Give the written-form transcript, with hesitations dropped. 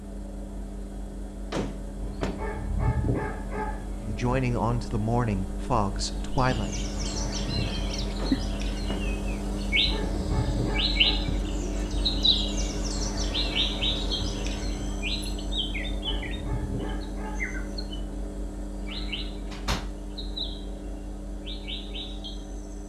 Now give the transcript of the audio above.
Joining onto the morning fog's twilight.